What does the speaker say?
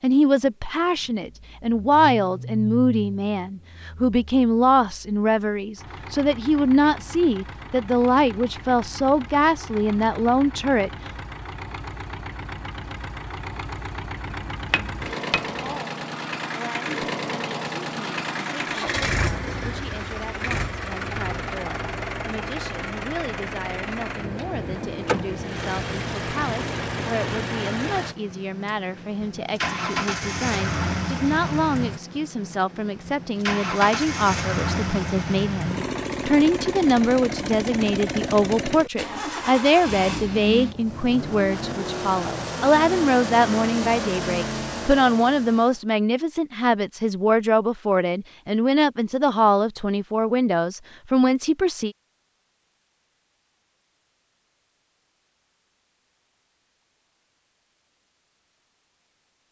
and he was a passionate and wild and moody man, who became lost in reveries, so that he would not see that the light which fell so ghastly in that lone turret easier matter for him to execute his designs, did not long excuse himself from accepting the obliging offer which the princess made him. Turning to the number which designated the oval portrait, I there read the vague and quaint words which follow: Aladdin rose that morning by daybreak, put on one of the most magnificent habits his wardrobe afforded, and went up into the hall of 24 windows, from whence he perceived